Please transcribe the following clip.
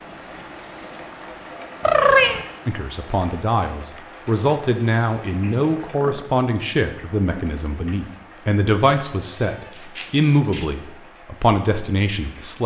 Pointers upon the dials resulted now in no corresponding shift of the mechanism beneath, and the device was set immovably upon a destination of the sled.